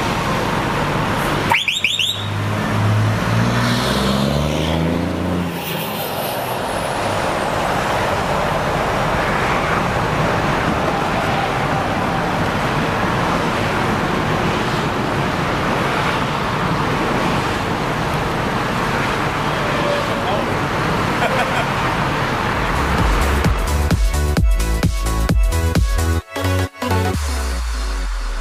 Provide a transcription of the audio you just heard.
(no speech)